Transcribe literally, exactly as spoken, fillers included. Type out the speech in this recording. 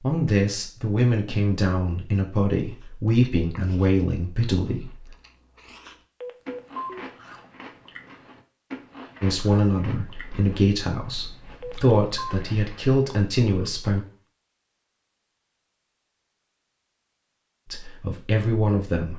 On this the women came down in a body, weeping and wailing bitterly against one another in the gatehouse, thought that he had killed Antinous by of every one of them